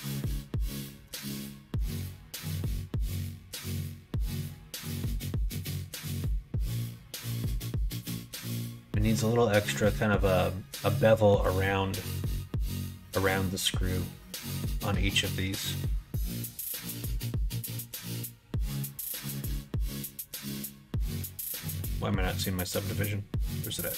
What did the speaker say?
It needs a little extra kind of a bevel around the screw on each of these. Why am I not seeing my subdivision? Where's it at?